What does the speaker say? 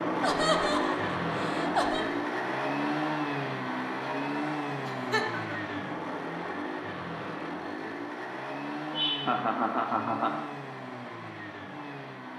(no speech)